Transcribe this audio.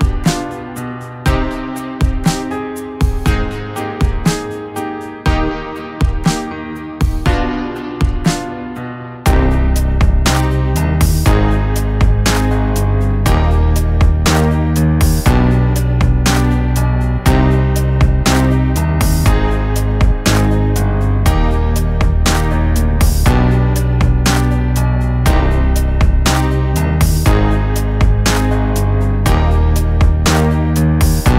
(no speech)